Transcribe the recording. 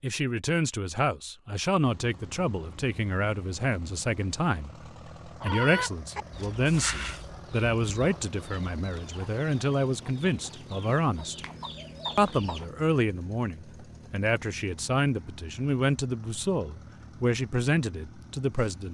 If she returns to his house, I shall not take the trouble of taking her out of his hands a second time, and your Excellency will then see that I was right to defer my marriage with her until I was convinced of our honesty. I brought the mother early in the morning, and after she had signed the petition, we went to the Boussole, where she presented it to the President